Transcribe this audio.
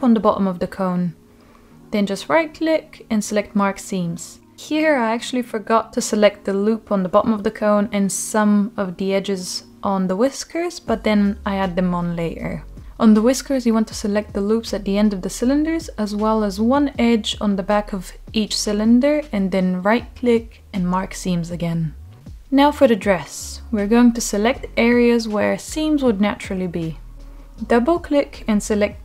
on the bottom of the cone. Then just right click and select Mark Seams. Here I actually forgot to select the loop on the bottom of the cone and some of the edges on the whiskers, but then I add them on later. On the whiskers you want to select the loops at the end of the cylinders as well as one edge on the back of each cylinder, and then right click and Mark Seams again. Now for the dress, we're going to select areas where seams would naturally be. Double click and select